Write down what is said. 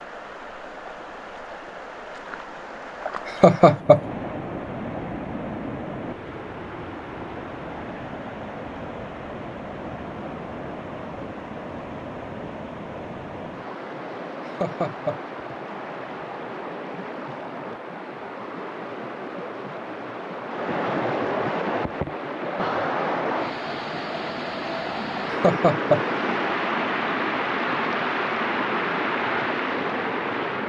(no speech)